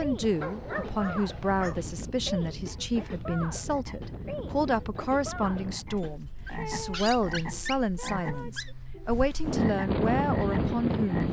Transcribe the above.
Du, upon whose brow the suspicion that his chief had been insulted called up a corresponding storm, swelled in sullen silence, awaiting to learn where or upon whom